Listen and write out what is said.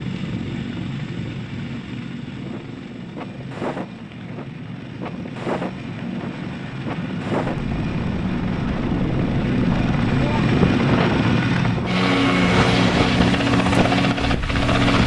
(no speech)